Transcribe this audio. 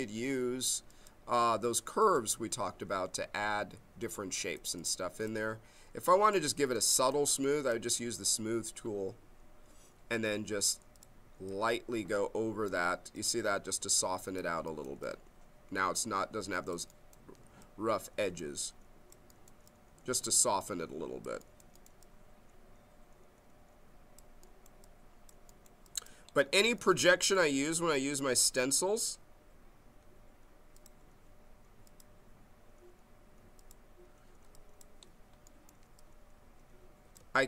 use those curves we talked about to add different shapes and stuff in there. If I want to just give it a subtle smooth, I would just use the smooth tool and then just lightly go over that. You see that, just to soften it out a little bit. Now it's not, doesn't have those rough edges. Just to soften it a little bit. But any projection I use when I use my stencils, I